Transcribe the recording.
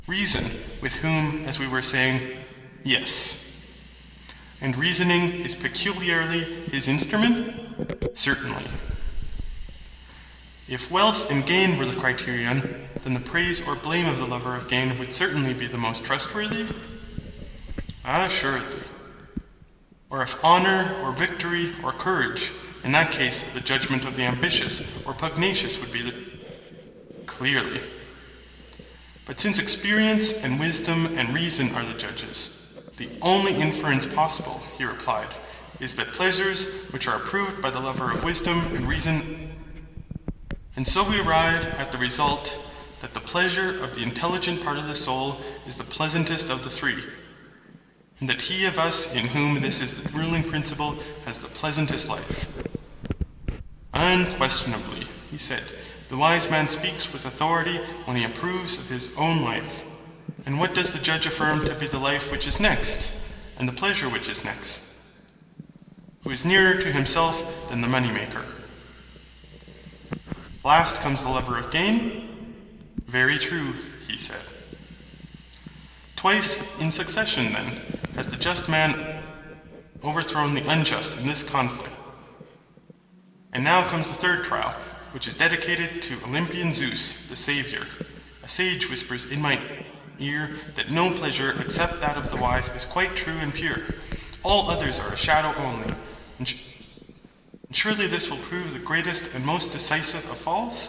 Reason, with whom, as we were saying, yes. And reasoning is peculiarly his instrument? Certainly. If wealth and gain were the criterion, then the praise or blame of the lover of gain would certainly be the most trustworthy? Assuredly. Or if honor, or victory, or courage, in that case the judgment of the ambitious or pugnacious would be the... Clearly. But since experience and wisdom and reason are the judges, the only inference possible, he replied, is that pleasures which are approved by the lover of wisdom and reason... And so we arrive at the result that the pleasure of the intelligent part of the soul is the pleasantest of the three, and that he of us in whom this is the ruling principle has the pleasantest life. Unquestionably, he said, the wise man speaks with authority when he approves of his own life. And what does the judge affirm to be the life which is next, and the pleasure which is next? Who is nearer to himself than the money-maker? Last comes the lover of gain? Very true, he said. Twice in succession, then, has the just man overthrown the unjust in this conflict. And now comes the third trial, which is dedicated to Olympian Zeus, the Saviour. A sage whispers in my ear that no pleasure except that of the wise is quite true and pure. All others are a shadow only. And surely this will prove the greatest and most decisive of falls?